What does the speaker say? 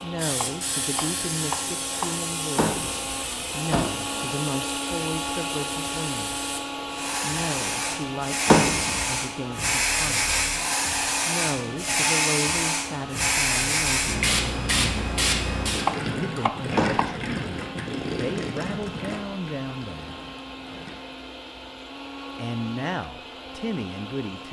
No to the deep and mystic human world. No to the most holy privilege of women. No to light as a dancing heart. No to the lowly, satisfying emotions. They rattled down there. And now, Timmy and Goody